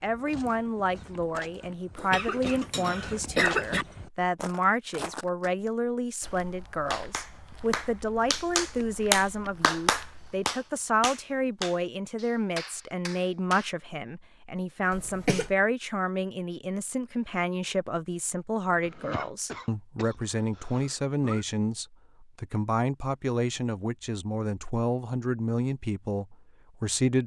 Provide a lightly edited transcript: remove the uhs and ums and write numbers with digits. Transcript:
Everyone liked Laurie, and he privately informed his tutor that the Marches were regularly splendid girls. With the delightful enthusiasm of youth, they took the solitary boy into their midst and made much of him, and he found something very charming in the innocent companionship of these simple-hearted girls. Representing 27 nations, the combined population of which is more than 1,200 million people, were seated